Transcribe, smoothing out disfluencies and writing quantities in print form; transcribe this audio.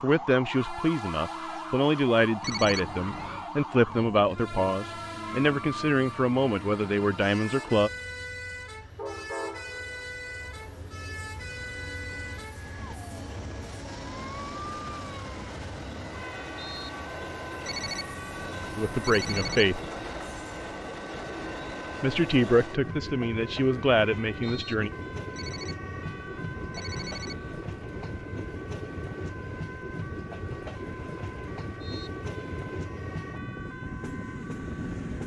With them she was pleased enough, but only delighted to bite at them and flip them about with her paws, and never considering for a moment whether they were diamonds or cloth. With the breaking of faith. Mr. Teabrook took this to mean that she was glad at making this journey.